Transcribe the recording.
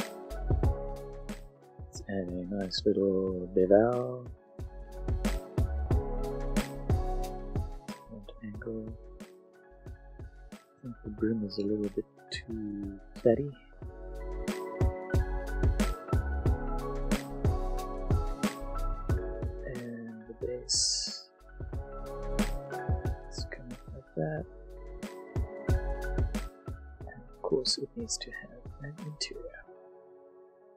Let's add a nice little bevel. Front angle. I think the brim is a little bit too fatty. And the base. Let's come up like that. And of course it needs to have an interior.